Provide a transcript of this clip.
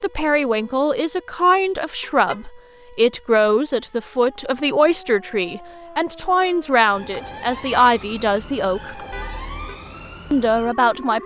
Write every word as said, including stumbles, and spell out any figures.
The periwinkle is a kind of shrub. It grows at the foot of the oyster tree and twines round it as the ivy does the oak. Wonder about my